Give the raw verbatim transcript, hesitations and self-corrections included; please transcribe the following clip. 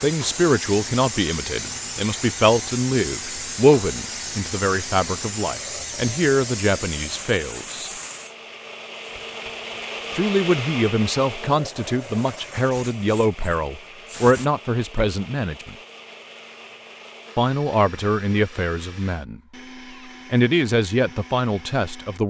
Things spiritual cannot be imitated. They must be felt and lived, woven into the very fabric of life. And here the Japanese fails. Truly would he of himself constitute the much-heralded Yellow Peril, were it not for his present management. Final arbiter in the affairs of men. And it is as yet the final test of the